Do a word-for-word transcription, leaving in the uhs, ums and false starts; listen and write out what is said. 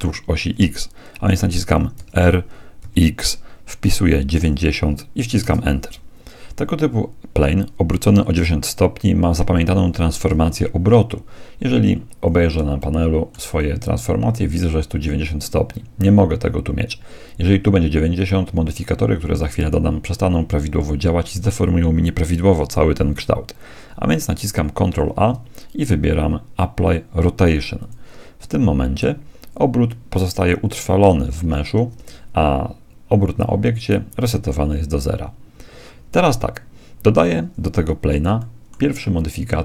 wzdłuż osi X, a więc naciskam R, X, wpisuję dziewięćdziesiąt i wciskam Enter. Tego typu plane obrócony o dziewięćdziesiąt stopni ma zapamiętaną transformację obrotu. Jeżeli obejrzę na panelu swoje transformacje, widzę, że jest tu dziewięćdziesiąt stopni. Nie mogę tego tu mieć. Jeżeli tu będzie dziewięćdziesiąt, modyfikatory, które za chwilę dodam, przestaną prawidłowo działać i zdeformują mi nieprawidłowo cały ten kształt. A więc naciskam kontrol A i wybieram Apply Rotation. W tym momencie obrót pozostaje utrwalony w meszu, a obrót na obiekcie resetowany jest do zera. Teraz tak, dodaję do tego plane'a pierwszy modyfikator,